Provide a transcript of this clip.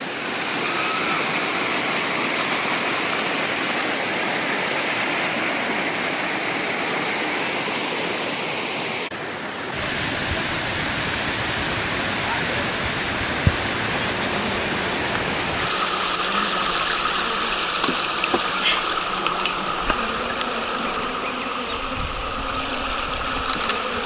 (no speech)